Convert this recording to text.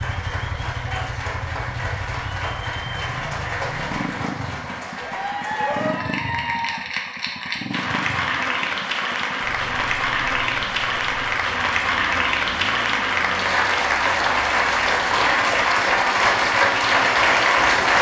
(no speech)